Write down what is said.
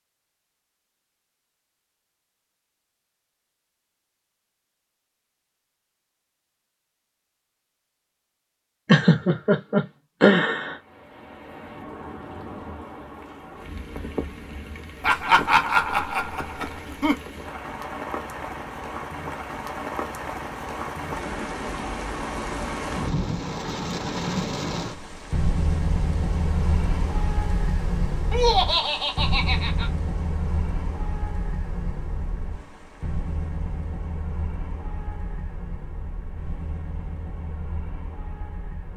(no speech)